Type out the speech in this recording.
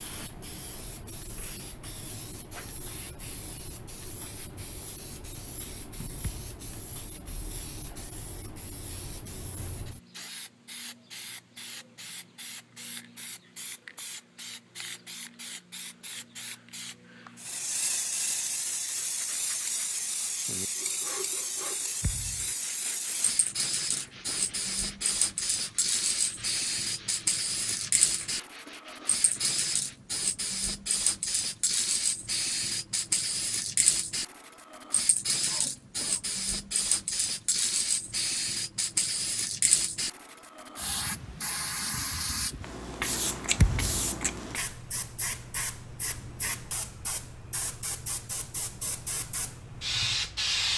(no speech)